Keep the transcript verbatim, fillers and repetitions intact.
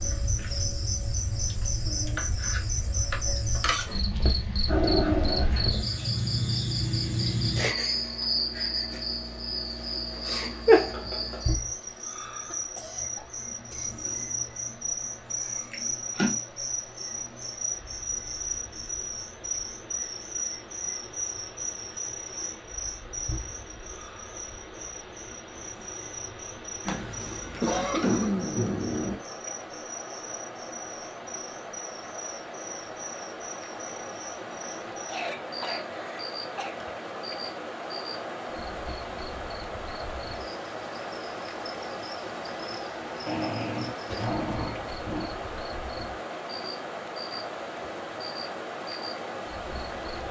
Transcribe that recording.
(no speech)